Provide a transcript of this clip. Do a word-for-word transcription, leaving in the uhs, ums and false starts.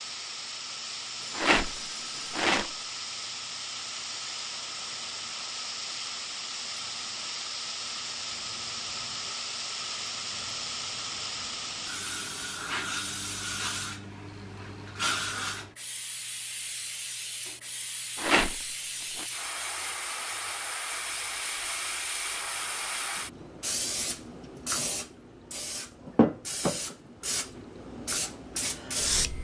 (no speech)